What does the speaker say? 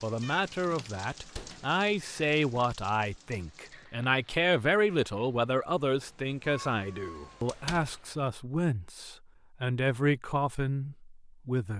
For the matter of that, I say what I think, and I care very little whether others think as I do. Asks us whence, and every coffin withers.